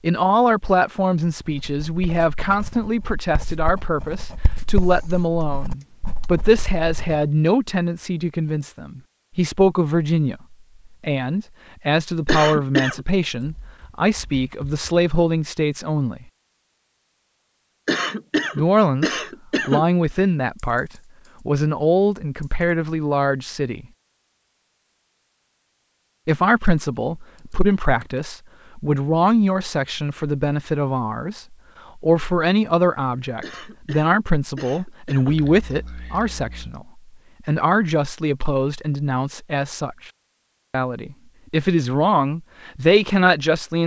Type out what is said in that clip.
In all our platforms and speeches, we have constantly protested our purpose to let them alone. But this has had no tendency to convince them. He spoke of Virginia. And, as to the power of emancipation, I speak of the slaveholding states only. New Orleans, lying within that part, was an old and comparatively large city. If our principle, put in practice, would wrong your section for the benefit of ours, or for any other object, then our principle, and we with it, are sectional, and are justly opposed and denounced as such. If it is wrong, they cannot justly